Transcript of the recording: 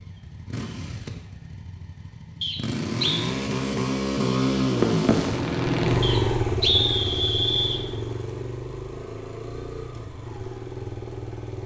(no speech)